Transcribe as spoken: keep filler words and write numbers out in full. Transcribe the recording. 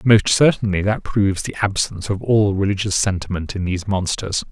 Most certainly that proves the absence of all religious sentiment in these monsters.